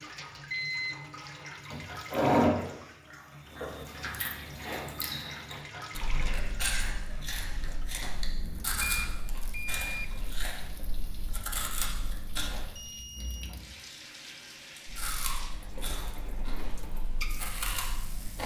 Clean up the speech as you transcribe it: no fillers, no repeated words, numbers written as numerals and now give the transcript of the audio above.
(no speech)